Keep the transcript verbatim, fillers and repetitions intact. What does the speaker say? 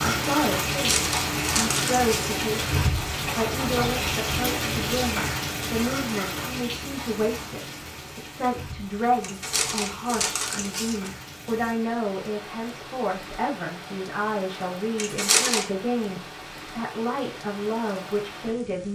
Very quickly. I either let the fight begin, the movement only seemed to waste it. It sent to dregs my heart and being. Would I know if henceforth ever these eyes shall read in her the game, that light of love which faded